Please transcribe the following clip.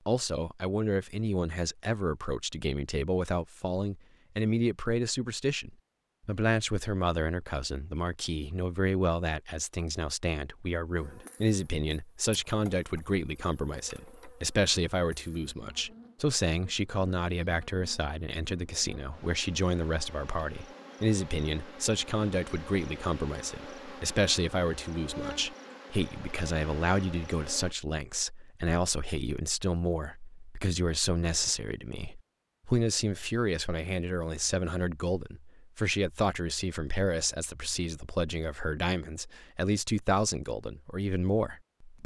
Also, I wonder if anyone has ever approached a gaming table without falling an immediate prey to superstition. But Blanche, with her mother and her cousin, the Marquis, know very well that, as things now stand, we are ruined. In his opinion, such conduct would greatly compromise him, especially if I were to lose much. So saying, she called Nadia back to her side and entered the casino, where she joined the rest of our party. In his opinion, such conduct would greatly compromise him, especially if I were to lose much. Hate you because I have allowed you to go to such lengths, and I also hate you, and still more, because you are so necessary to me. Helena seemed furious when I handed her only 700 gulden, for she had thought to receive from Paris, as the proceeds of the pledging of her diamonds, at least 2,000 gulden, or even more.